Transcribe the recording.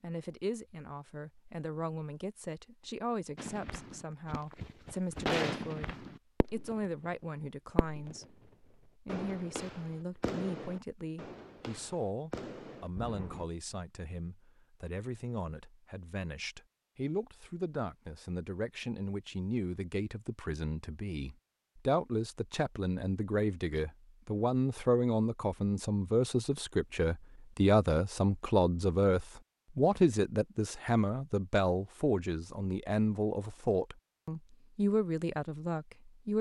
And if it is an offer, and the wrong woman gets it, she always accepts, somehow, said Mr. Beresford. It's only the right one who declines. And here he certainly looked at me pointedly. He saw, a melancholy sight to him, that everything on it had vanished. He looked through the darkness in the direction in which he knew the gate of the prison to be. Doubtless the chaplain and the gravedigger, the one throwing on the coffin some verses of Scripture, the other some clods of earth. What is it that this hammer, the bell, forges on the anvil of thought? You were really out of luck.